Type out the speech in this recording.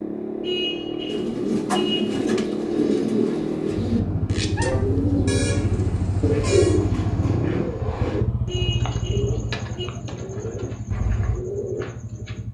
(no speech)